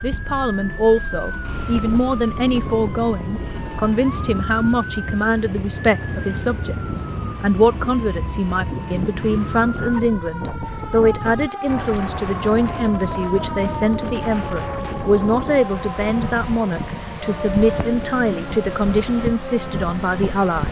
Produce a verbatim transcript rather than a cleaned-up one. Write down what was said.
This parliament also, even more than any foregoing, convinced him how much he commanded the respect of his subjects, and what confidence he might be in between France and England, though it added influence to the joint embassy which they sent to the emperor, was not able to bend that monarch to submit entirely to the conditions insisted on by the Allies.